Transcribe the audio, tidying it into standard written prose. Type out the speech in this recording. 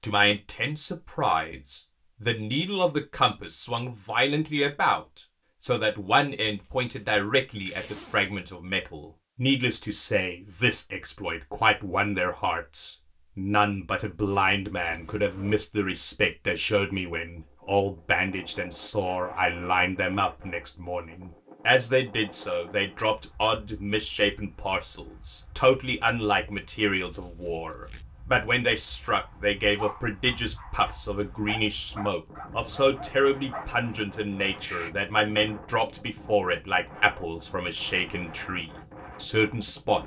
To my intense surprise, the needle of the compass swung violently about, so that one end pointed directly at the fragment of metal. Needless to say, this exploit quite won their hearts. None but a blind man could have missed the respect they showed me when, all bandaged and sore, I lined them up next morning. As they did so, they dropped odd, misshapen parcels, totally unlike materials of war. But when they struck, they gave off prodigious puffs of a greenish smoke, of so terribly pungent a nature that my men dropped before it like apples from a shaken tree. Certain spots